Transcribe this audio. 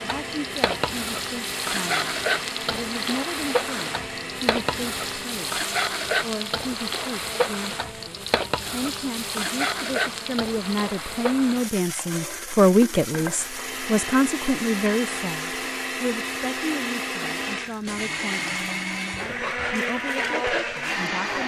I can tell he was first kind, but it has never been said he was first place, or he was first dance. Many camps reduced to this extremity of neither playing nor dancing, for a week at least, was consequently very sad. He was expecting a refund and saw not a chance. He overlooked the paper and got them